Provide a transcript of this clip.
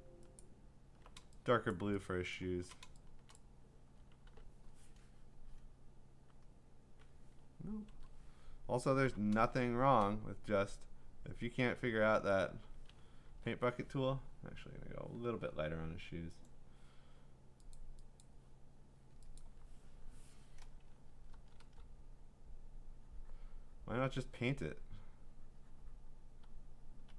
Darker blue for his shoes. Nope. Also, there's nothing wrong with just, if you can't figure out that paint bucket tool, I'm actually going to go a little bit lighter on his shoes. Why not just paint it?